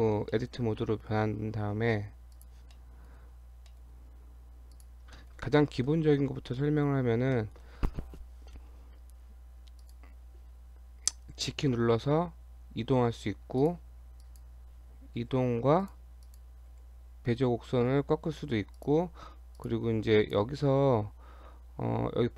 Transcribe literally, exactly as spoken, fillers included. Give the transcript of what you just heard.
어, 에디트 모드로 변한 다음에 가장 기본적인 것부터 설명을 하면은 G키 눌러서 이동할 수 있고 이동과 배적 곡선을 꺾을 수도 있고, 그리고 이제 여기서 어, 여기